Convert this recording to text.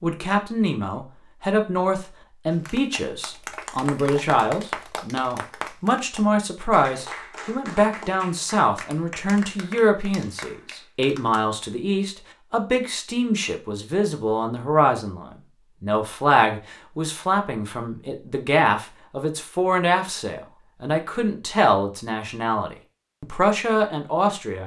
would Captain Nemo head up north and beaches on the British Isles? No. Much to my surprise, he went back down south and returned to European seas. 8 miles to the east, a big steamship was visible on the horizon line. No flag was flapping from the gaff of its fore and aft sail, and I couldn't tell its nationality. Prussia and Austria